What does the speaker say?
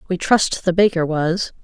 We trust the baker was.